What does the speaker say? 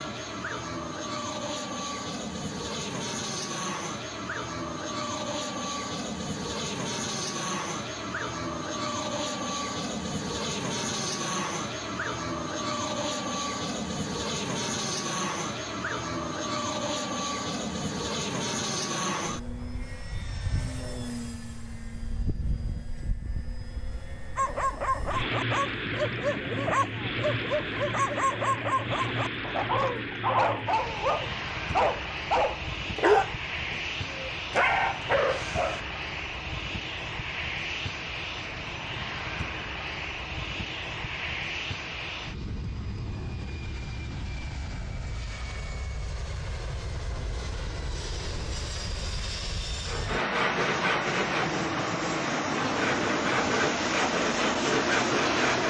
(no speech)